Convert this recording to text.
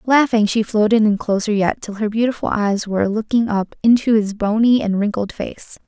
Laughing, she floated in closer yet till her beautiful eyes were looking up into his bony and wrinkled face.